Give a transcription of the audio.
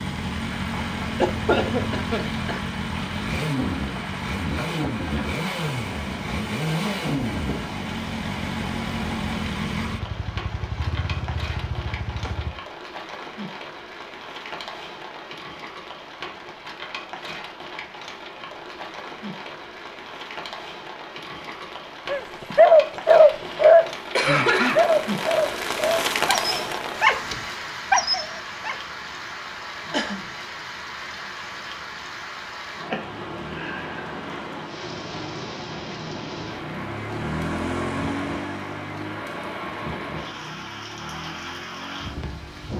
(no speech)